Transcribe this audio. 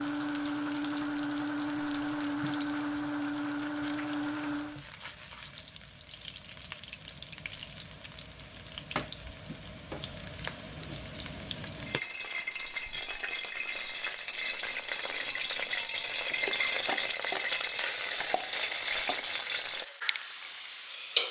(no speech)